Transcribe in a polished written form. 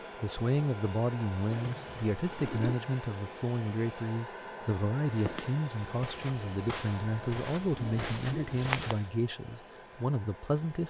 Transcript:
The swaying of the body in winds, the artistic management of the flowing draperies, the variety of tunes and costumes of the different dances all go to make an entertainment by geishas one of the pleasantest